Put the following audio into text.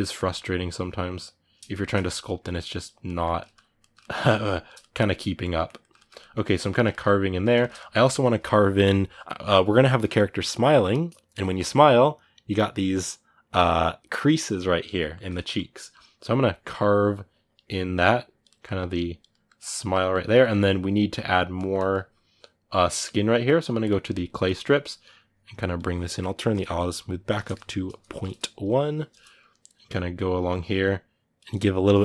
It's frustrating sometimes if you're trying to sculpt and it's just not kind of keeping up. Okay, so I'm kind of carving in there. I also want to carve in, we're going to have the character smiling, and when you smile, you got these creases right here in the cheeks. So I'm going to carve in that, kind of the smile right there, and then we need to add more skin right here. So I'm going to go to the clay strips and kind of bring this in. I'll turn the auto smooth back up to 0.1, kind of go along here and give a little bit